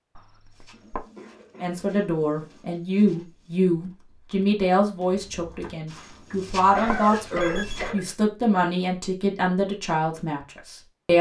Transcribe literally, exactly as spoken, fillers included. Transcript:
Answer the door. And you, you, Jimmie Dale's voice choked again. You fought on God's earth. You slipped the money and took it under the child's mattress.